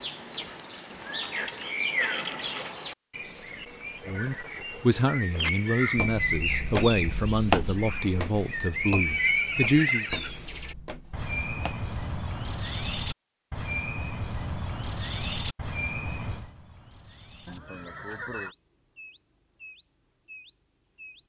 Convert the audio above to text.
was hurrying in rosy masses away from under the loftier vault of blue. The duty